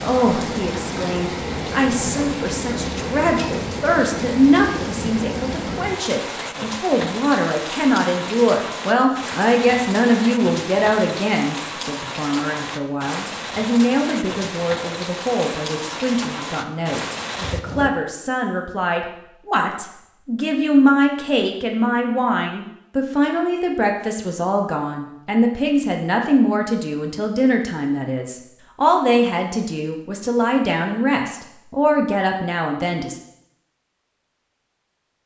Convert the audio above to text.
Oh, he exclaimed, I suffer such dreadful thirst that nothing seems able to quench it. The cold water I cannot endure. Well, I guess none of you will get out again, said the farmer after a while, as he nailed a bit of board over the hole by which Squinty had gotten out. But the clever son replied, What? Give you my cake and my wine? But finally the breakfast was all gone, and the pigs had nothing more to do until dinner time, that is. All they had to do was to lie down and rest, or get up now and then to